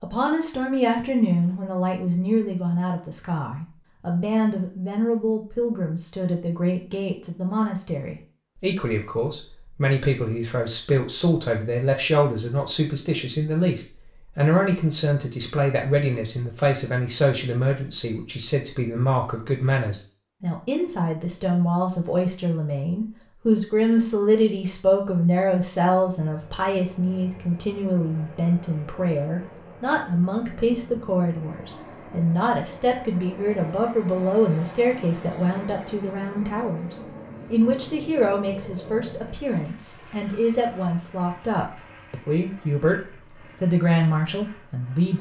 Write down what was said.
Upon a stormy afternoon, when the light was nearly gone out of the sky, a band of venerable pilgrims stood at the great gates of the monastery. Equally, of course, many people who throw spilt salt over their left shoulders are not superstitious in the least, and are only concerned to display that readiness in the face of any social emergency which is said to be the mark of good manners. Now inside the stone walls of Oyster-le-Main, whose grim solidity spoke of narrow cells and of pious knees continually bent in prayer, not a monk paced the corridors, and not a step could be heard above or below in the staircase that wound up to the round towers, in which the hero makes his first appearance and is at once locked up. "Hubert," said the Grand Marshal, "and lead